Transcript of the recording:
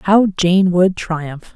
How Jane would triumph.